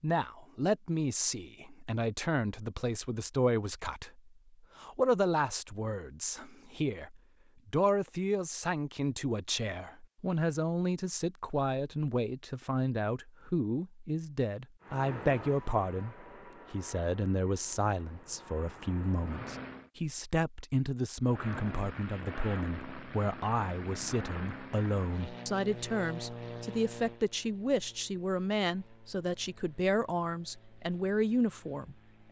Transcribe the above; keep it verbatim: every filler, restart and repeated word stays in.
Now, let me see," and I turned to the place where the story was cut. "What are the last words? Here, 'Dorothea sank into a chair.' One has only to sit quiet and wait to find out who is dead." "I beg your pardon," he said, and there was silence for a few moments. He stepped into the smoking compartment of the Pullman, where I was sitting alone. Cited terms to the effect that she wished she were a man so that she could bear arms and wear a uniform